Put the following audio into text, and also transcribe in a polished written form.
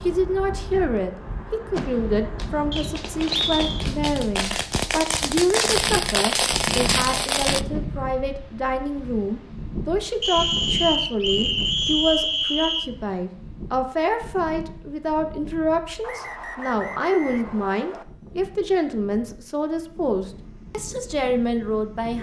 He did not hear it. He concluded from her subsequent bearing. But during the supper they had in a little private dining room, though she talked cheerfully, he was preoccupied. A fair fight without interruptions? Now, I wouldn't mind if the gentlemen so disposed. Mr. Derriman rode by